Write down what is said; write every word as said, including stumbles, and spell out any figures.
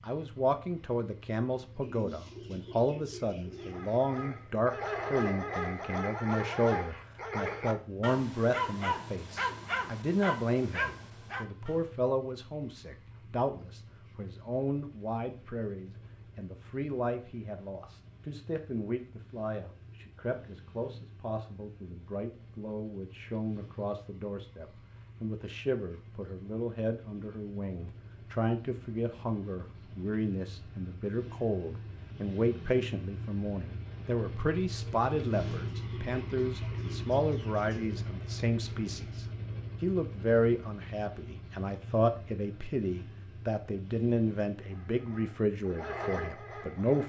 I was walking toward the Camel's Pagoda when all of a sudden a long, dark, curling thing came over my shoulder and I felt warm breath in my face. I did not blame him, for the poor fellow was homesick, doubtless, for his own wide prairies and the free life he had lost. Too stiff and weak to fly up, she crept as close as possible to the bright glow which shone across the doorstep, and with a shiver put her little head under her wing, trying to forget hunger, weariness, and the bitter cold, and wait patiently for morning. There were pretty spotted leopards, panthers, and smaller varieties of the same species. He looked very unhappy, and I thought it a pity that they didn't invent a big refrigerator for him. But no